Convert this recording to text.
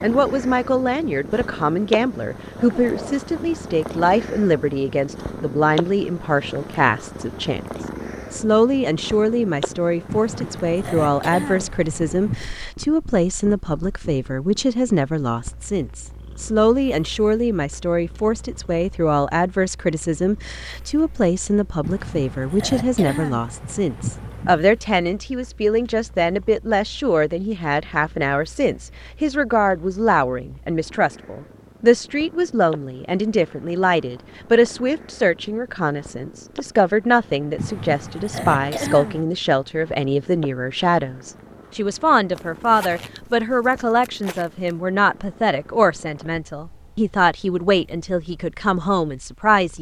And what was Michael Lanyard but a common gambler who persistently staked life and liberty against the blindly impartial casts of chance? Slowly and surely my story forced its way through all adverse criticism to a place in the public favor which it has never lost since. Slowly and surely my story forced its way through all adverse criticism to a place in the public favor which it has never lost since. Of their tenant he was feeling just then a bit less sure than he had half an hour since. His regard was lowering and mistrustful. The street was lonely and indifferently lighted, but a swift searching reconnaissance discovered nothing that suggested a spy skulking in the shelter of any of the nearer shadows. She was fond of her father, but her recollections of him were not pathetic or sentimental. He thought he would wait until he could come home and surprise